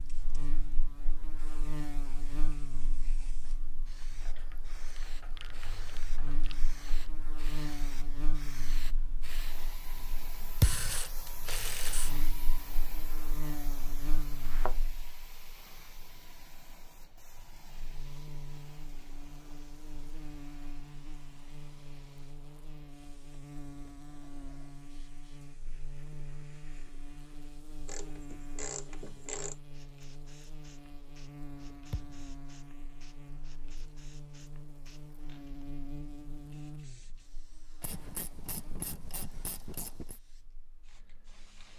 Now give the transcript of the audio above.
(no speech)